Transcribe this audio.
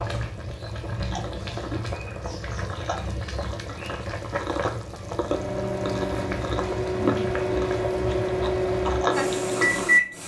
(no speech)